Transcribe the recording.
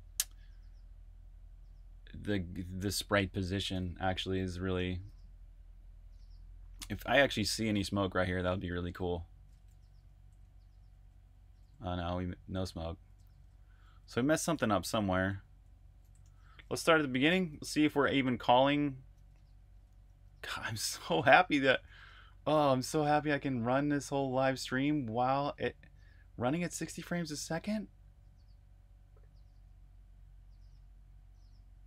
the sprite position actually is really, if I actually see any smoke right here, that would be really cool. Oh no, no smoke. So we messed something up somewhere. Let's start at the beginning. Let's see if we're even calling. God, I'm so happy that, oh, I'm so happy I can run this whole live stream while running at 60 frames a second.